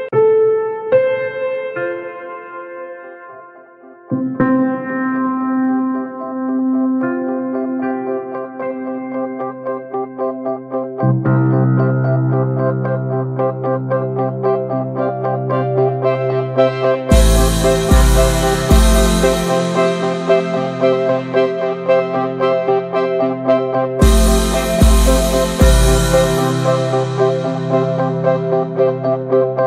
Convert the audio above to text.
(no speech)